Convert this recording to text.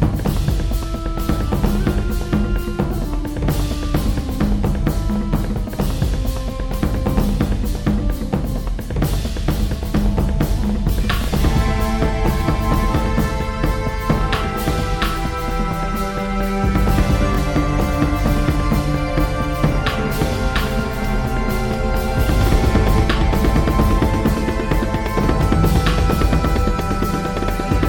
(no speech)